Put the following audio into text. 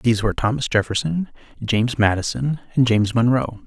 These were Thomas Jefferson, James Madison, and James Monroe.